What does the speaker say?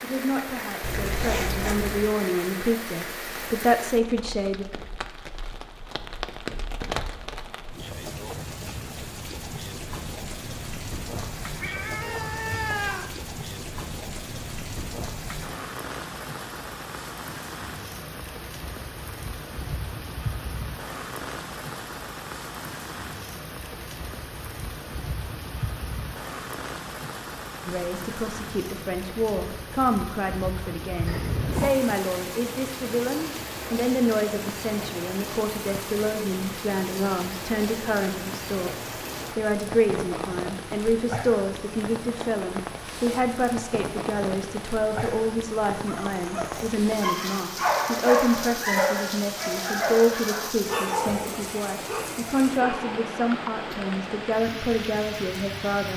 It is not perhaps so pleasant under the awning on the poop deck, but that sacred shade... raised to prosecute the French war. "Come," cried Mogford again. "Say, my lord, is this the villain?" And then the noise of the sentry on the quarter-deck below him, grounding arms, turned the current of his thoughts. There are degrees in crime, and Rufus Dawes, the convicted felon, who had but escaped the gallows to toil for all his life in irons, was a man of mark. His open preference for his nephew had galled to the quick the sense of his wife. He contrasted with some heart-pains the gallant prodigality of her father,